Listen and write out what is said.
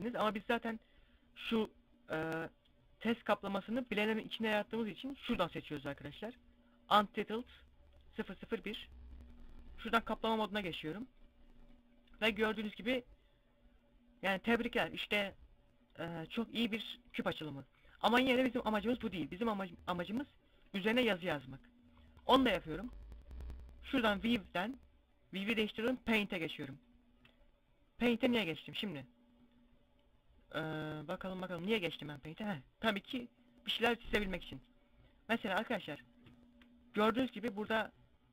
Ama biz zaten şu test kaplamasını bilenemin içine yarattığımız için şuradan seçiyoruz arkadaşlar. Untitled 001. Şuradan kaplama moduna geçiyorum. Ve gördüğünüz gibi yani tebrikler, işte çok iyi bir küp açılımı. Ama yine de bizim amacımız bu değil. Bizim amacımız üzerine yazı yazmak. Onu da yapıyorum. Şuradan View'i değiştiriyorum, Paint'e geçiyorum. Paint'e niye geçtim şimdi? Bakalım niye geçtim ben Paint'e? Tabii ki bir şeyler çizebilmek için. Mesela arkadaşlar gördüğünüz gibi burada